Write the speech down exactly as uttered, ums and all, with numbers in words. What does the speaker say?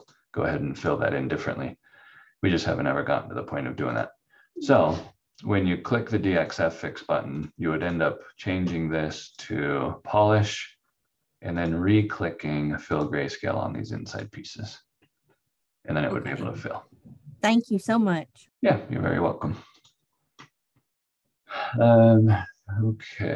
go ahead and fill that in differently. We just haven't ever gotten to the point of doing that. So when you click the D X F fix button, you would end up changing this to polish and then re-clicking fill grayscale on these inside pieces. And then it would be able to fill. Thank you so much. Yeah, you're very welcome. Um, okay.